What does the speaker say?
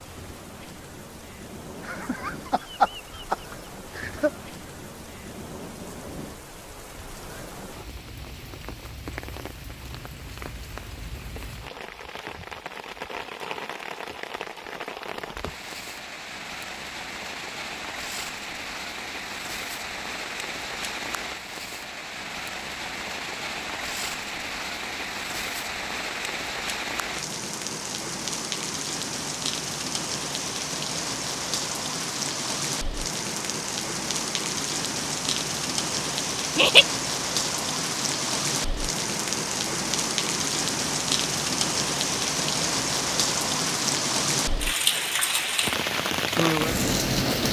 (no speech)